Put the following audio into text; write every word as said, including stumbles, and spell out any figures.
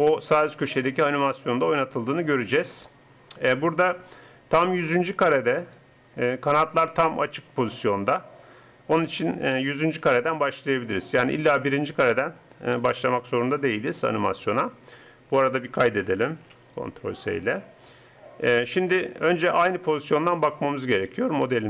o sağ üst köşedeki animasyonda oynatıldığını göreceğiz. E, burada tam yüzüncü karede e, kanatlar tam açık pozisyonda. Onun için e, yüzüncü kareden başlayabiliriz. Yani illa birinci kareden e, başlamak zorunda değiliz animasyona. Bu arada bir kaydedelim. Kontrol S ile. E, şimdi önce aynı pozisyondan bakmamız gerekiyor modelin.